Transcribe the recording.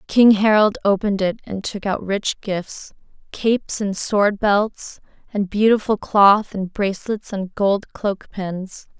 King Harold opened it and took out rich gifts, capes and sword belts, and beautiful cloth and bracelets and gold cloak pins.